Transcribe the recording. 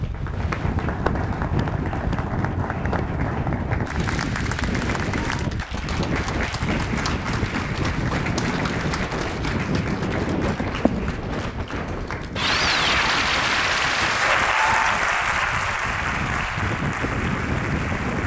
(no speech)